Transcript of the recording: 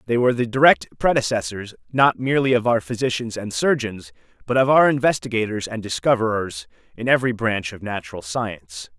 They were the direct predecessors, not merely of our physicians and surgeons, but of our investigators and discoverers in every branch of natural science.